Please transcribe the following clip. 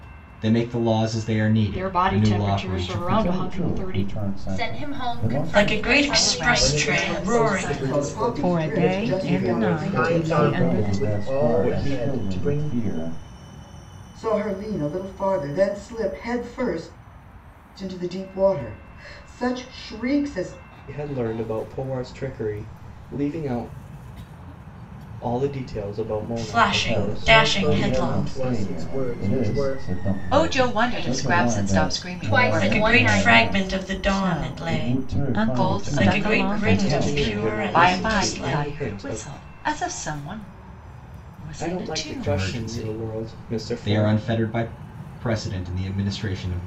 They make the laws as they are needed. Their body temperatures are around 130. Send him home like a great express train roaring. For a day and a night, saw her lean a little farther, then slip head first into the deep water. Such shrieks as he had learned about Powart's trickery, leaving out all the details about Mona. Flashing, dashing headlong. Ojo wondered if Scraps had stopped screaming. Twice like a great fragment of the dawn it lay. Unfolds like a great grit of pure and endless light. Whistle, as if someone was in a tune. I don't like the questions in the world, Mr. They are unfettered by precedent in the administration of